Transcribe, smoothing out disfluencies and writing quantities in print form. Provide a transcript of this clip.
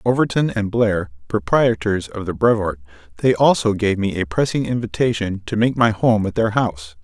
Overton and Blair, proprietors of the Brevort. They also gave me a pressing invitation to make my home at their house.